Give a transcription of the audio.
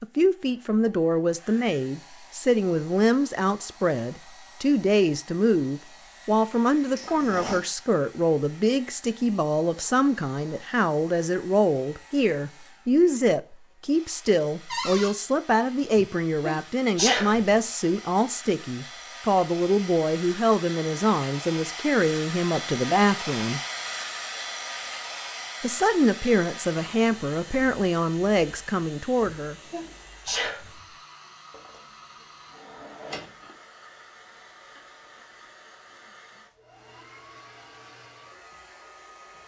A few feet from the door was the maid, sitting with limbs outspread, too dazed to move, while from under the corner of her skirt rolled a big sticky ball of some kind that howled as it rolled. "Here, you Zip, keep still, or you'll slip out of the apron you're wrapped in and get my best suit all sticky," called the little boy who held him in his arms and was carrying him up to the bathroom. The sudden appearance of a hamper, apparently on legs, coming toward her,